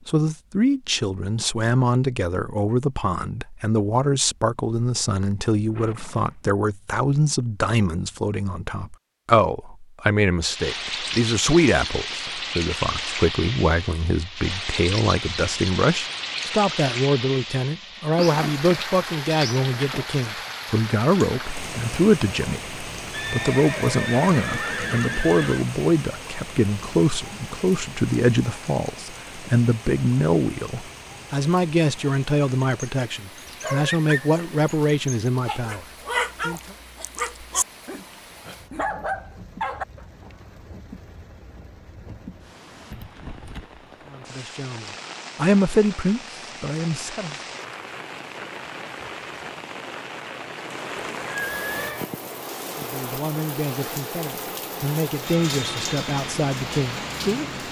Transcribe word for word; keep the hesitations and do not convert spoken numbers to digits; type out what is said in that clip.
So the three children swam on together over the pond, and the waters sparkled in the sun until you would have thought there were thousands of diamonds floating on top. "Oh, I made a mistake. These are sweet apples," said the fox, quickly waggling his big tail like a dusting brush. "Stop that," roared the lieutenant, "or I will have you both fucking gagged when we get to camp." So he got a rope and threw it to Jimmy. But the rope wasn't long enough, and the poor little boy duck kept getting closer and closer to the edge of the falls and the big mill wheel. "As my guest, you're entitled to my protection, and I shall make what reparation is in my power." This gentleman. "I am a fairy prince, but I am sad." There's wandering bands of consent and make it dangerous to step outside the camp. See?